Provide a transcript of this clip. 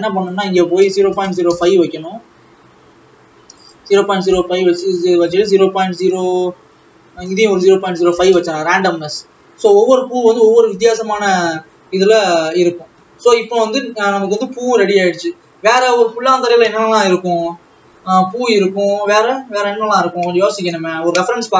என்ன பண்ணனும்னா இங்க போய் 0.05 வைக்கணும் 0.05 வச்சு 0.0 இங்கேயும் ஒரு 0.05 வச்சாங்க randomness சோ ஒவ்வொரு பூ வந்து ஒவ்வொரு வித்தியாசமான இதுல இருக்கும் சோ இப்போ வந்து நமக்கு வந்து பூ ரெடி ஆயிடுச்சு வேற ஒரு புல்லாந்தரையில என்னெல்லாம் இருக்கும் பூ இருக்கும் வேற என்னெல்லாம் இருக்கும் கொஞ்சம் யோசிக்கணுமே ஒரு ரெஃபரன்ஸ்